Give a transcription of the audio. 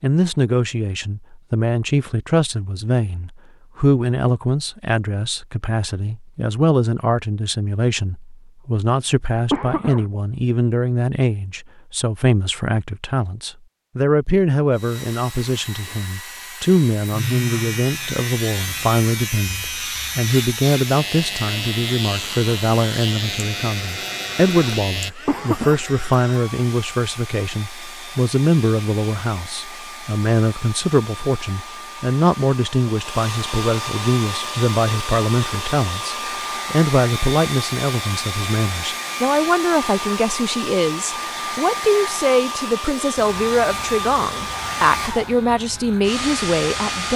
In this negotiation, the man chiefly trusted was Vane, who in eloquence, address, capacity, as well as in art and dissimulation, was not surpassed by anyone even during that age, so famous for active talents. There appeared, however, in opposition to him, two men on whom the event of the war finally depended, and who began at about this time to be remarked for their valor and military conduct. Edward Waller, the first refiner of English versification, was a member of the Lower House, a man of considerable fortune, and not more distinguished by his poetical genius than by his parliamentary talents, and by the politeness and elegance of his manners. Now I wonder if I can guess who she is. What do you say to the Princess Elvira of Tregong, act that your majesty made his way at